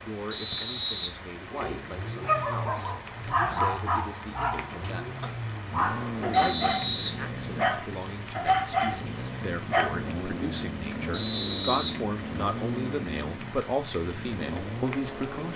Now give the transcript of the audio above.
or if anything is made white like something else, so that it is the image of that type. For whiteness is an accident belonging to many species. Therefore, in producing nature, God formed not only the male but also the female. All these precautions